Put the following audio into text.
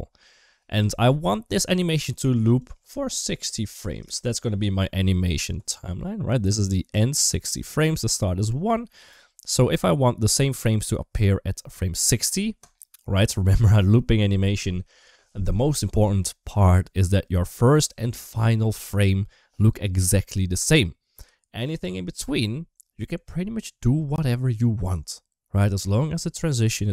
And I want this animation to loop for 60 frames. That's going to be my animation timeline, right? This is the end 60 frames. The start is 1. So if I want the same frames to appear at frame 60, right? Remember, a looping animation, the most important part is that your first and final frame look exactly the same. Anything in between, you can pretty much do whatever you want, right? As long as the transition